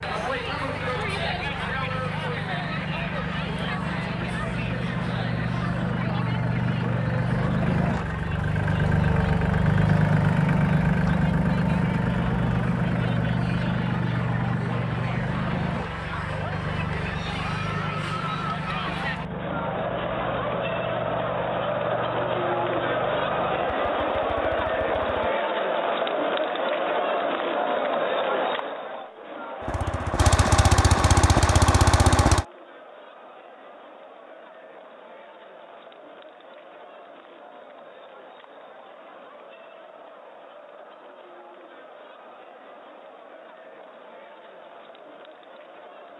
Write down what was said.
(no speech)